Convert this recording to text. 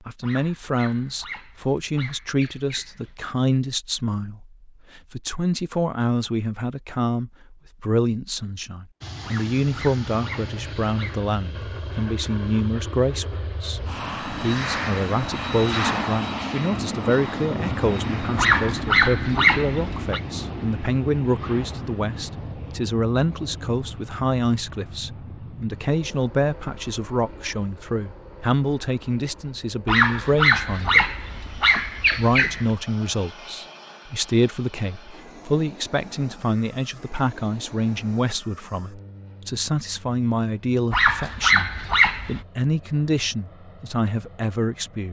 After many frowns, Fortune has treated us to the kindest smile. For 24 hours we have had a calm with brilliant sunshine. On the uniform dark reddish-brown of the land can be seen numerous grey spots. These are erratic boulders of granite. We noticed a very clear echo as we passed close to a perpendicular rock face. In the Penguin Rookeries to the west, it is a relentless coast with high ice cliffs, and occasional bare patches of rock showing through. Campbell taking distances abeam with rangefinder. Wright noting results. We steered for the Cape, fully expecting to find the edge of the pack ice ranging westward from it, but as satisfying my ideal of perfection in any condition that I have ever experienced.